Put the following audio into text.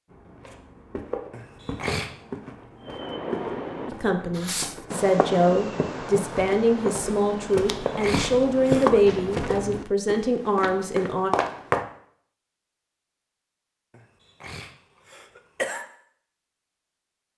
Company, said Joe, disbanding his small troop and shouldering the baby as if presenting arms in honor.